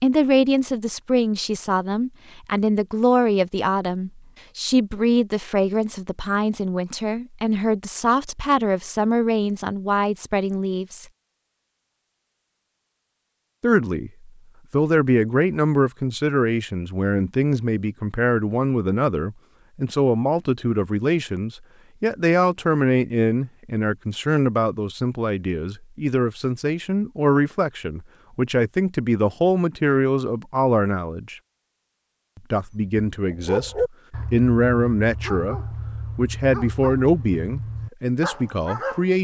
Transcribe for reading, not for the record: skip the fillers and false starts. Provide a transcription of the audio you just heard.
In the radiance of the spring she saw them, and in the glory of the autumn. She breathed the fragrance of the pines in winter, and heard the soft patter of summer rains on wide spreading leaves. Thirdly, though there be a great number of considerations wherein things may be compared one with another, and so a multitude of relations, yet they all terminate in, and are concerned about those simple ideas, either of sensation or reflection, which I think to be the whole materials of all our knowledge. Doth begin to exist, in rerum natura, which had before no being, and this we call creation.